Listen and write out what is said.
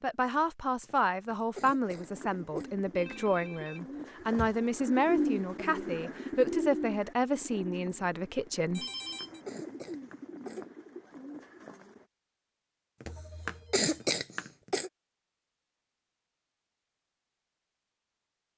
But by 5:30, the whole family was assembled in the big drawing room, and neither Mrs. Merrithew nor Cathy looked as if they had ever seen the inside of a kitchen.